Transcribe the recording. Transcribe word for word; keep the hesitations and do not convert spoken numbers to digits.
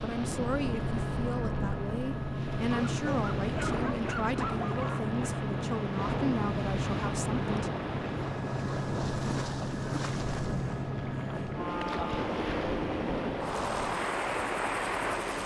But I'm sorry if you feel it that way, and I'm sure I'll write to you and try to do little things for the children often now that I shall have something to do.